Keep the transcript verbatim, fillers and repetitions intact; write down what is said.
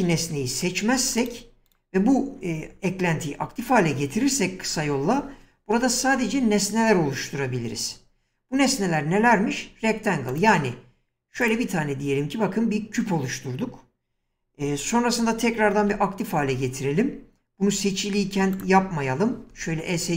nesneyi seçmezsek ve bu e, eklentiyi aktif hale getirirsek kısa yolla burada sadece nesneler oluşturabiliriz. Bu nesneler nelermiş? Rectangle, yani şöyle bir tane diyelim ki bakın bir küp oluşturduk. E, sonrasında tekrardan bir aktif hale getirelim. Bunu seçiliyken yapmayalım. Şöyle E S